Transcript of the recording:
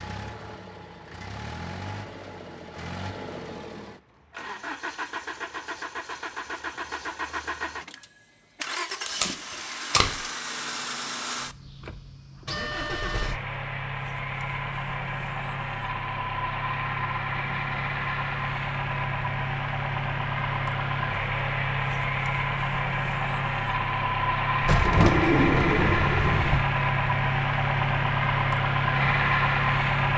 (no speech)